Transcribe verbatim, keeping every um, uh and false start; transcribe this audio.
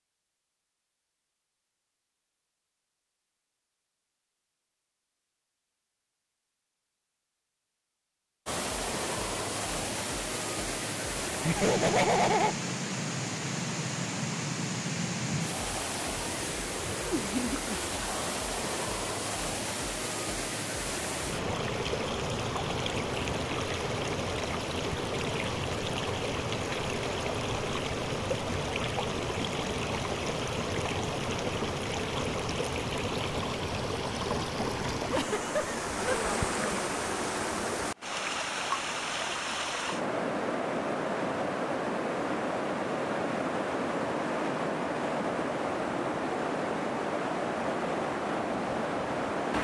(no speech)